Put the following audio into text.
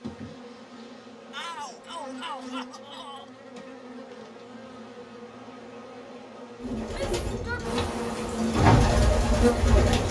Ow! Ow! Ow! Ow! Mr.